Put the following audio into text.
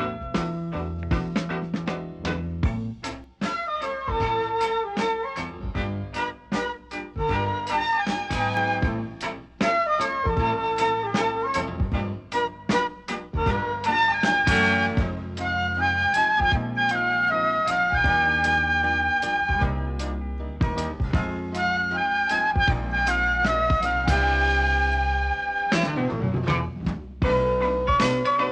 (no speech)